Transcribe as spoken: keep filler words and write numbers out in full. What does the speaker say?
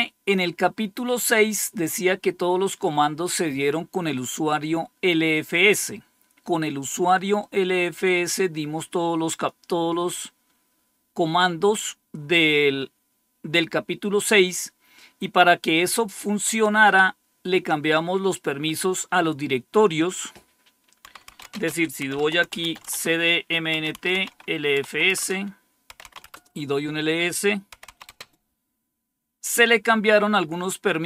En el capítulo seis decía que todos los comandos se dieron con el usuario L F S. Con el usuario L F S dimos todos los, todos los comandos del, del capítulo seis, y para que eso funcionara le cambiamos los permisos a los directorios. Es decir, si doy aquí cdmnt lfs y doy un ls, se le cambiaron algunos permisos